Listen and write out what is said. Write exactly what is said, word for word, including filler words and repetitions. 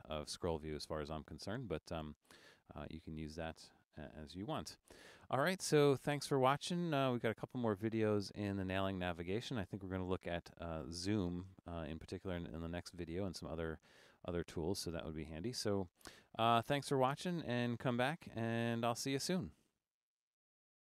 of scroll view as far as I'm concerned, but um, uh, you can use that as you want. All right, so thanks for watching. Uh, we've got a couple more videos in the nailing navigation. I think we're going to look at uh, Zoom uh, in particular in, in the next video, and some other other tools, so that would be handy. So uh, thanks for watching, and come back, and I'll see you soon.